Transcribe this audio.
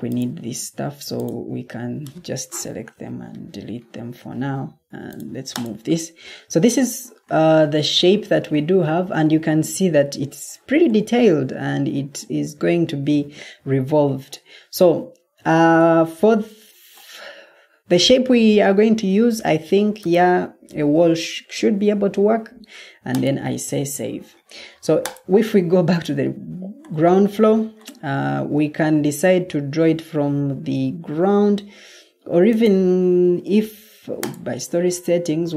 we need this stuff, so we can just select them and delete them for now. And let's move this. So this is the shape that we do have, and you can see that it's pretty detailed and it is going to be revolved. So for the shape we are going to use, I think, yeah, a wall should be able to work. And then I say save. So if we go back to the ground floor, we can decide to draw it from the ground, or even if by story settings